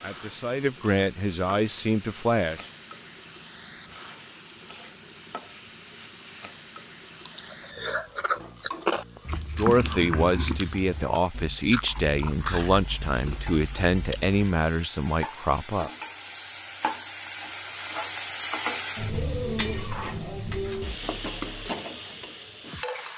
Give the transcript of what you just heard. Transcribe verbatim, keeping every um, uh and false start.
At the sight of Grant his eyes seemed to flash. Dorothy was to be at the office each day until lunchtime to attend to any matters that might crop up.